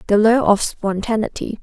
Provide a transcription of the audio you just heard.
the law of spontaneity.